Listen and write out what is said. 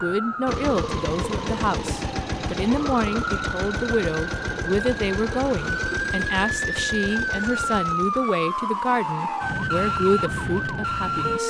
good nor ill to those of the house. But in the morning he told the widow whither they were going, and asked if she and her son knew the way to the garden where grew the fruit of happiness.